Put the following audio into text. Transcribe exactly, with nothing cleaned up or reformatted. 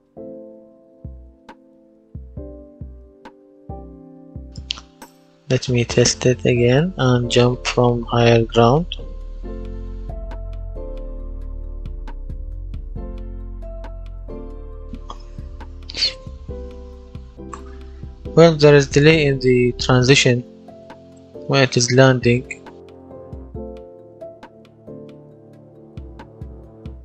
Let me test it again and jump from higher ground. Well, there is delay in the transition when it is landing.